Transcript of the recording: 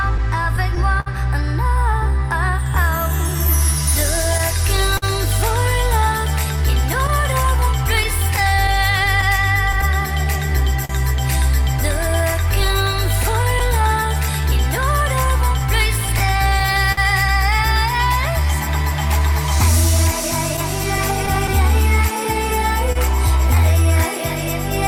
(no speech)